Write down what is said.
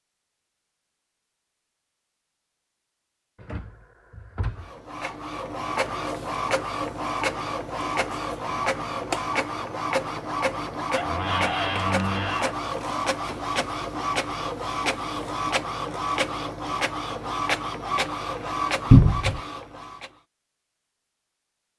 (no speech)